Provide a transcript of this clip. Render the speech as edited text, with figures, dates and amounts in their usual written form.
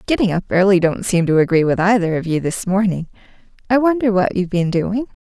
Getting up early don't seem to agree with either of you this morning. I wonder what you've been doing.